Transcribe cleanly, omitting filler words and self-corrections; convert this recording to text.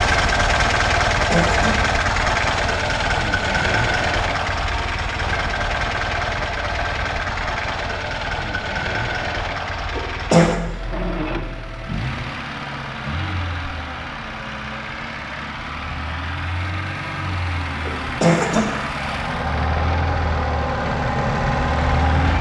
(no speech)